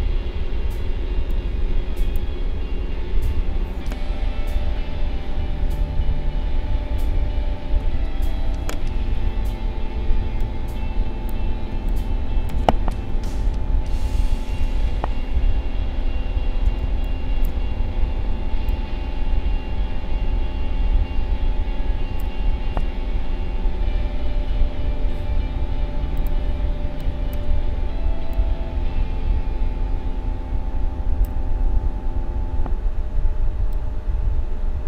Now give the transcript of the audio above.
(no speech)